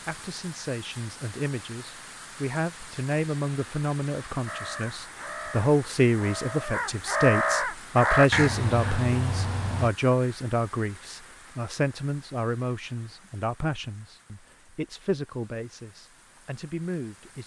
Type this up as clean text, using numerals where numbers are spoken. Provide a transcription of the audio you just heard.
After sensations and images, we have, to name among the phenomena of consciousness, the whole series of affective states, our pleasures and our pains, our joys and our griefs, our sentiments, our emotions and our passions, its physical basis, and to be moved is